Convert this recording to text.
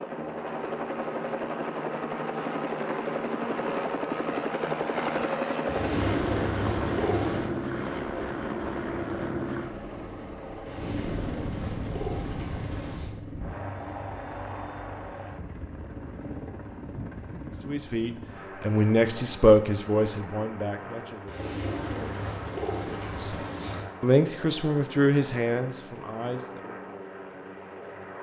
To his feet, and when next he spoke, his voice had won back much of it. At length, Crispin withdrew his hands from eyes that